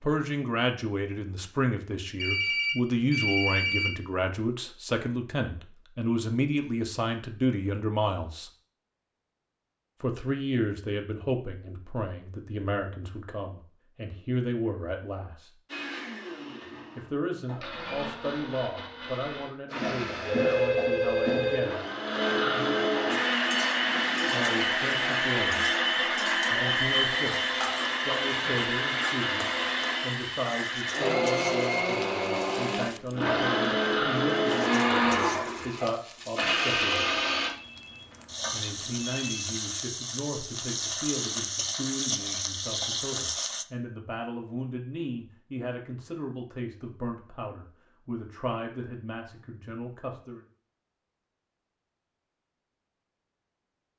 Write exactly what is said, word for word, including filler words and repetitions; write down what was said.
Pershing graduated in the spring of this year with the usual rank given to graduates, second lieutenant, and was immediately assigned to duty under Miles. For three years they had been hoping and praying that the Americans would come, and here they were at last. If there isn't, I'll study law, but I want an education. I just want to see how I can get it. Married Frances Warren, nineteen oh six, younger children and students, and besides the still one intact on his shoulder, he got obstetric. In eighteen ninety, he was shifted north to take the field against the Sioux Indians in South Dakota, and in the Battle of Wounded Knee, he had a considerable taste of burnt powder with a tribe that had massacred General Custer.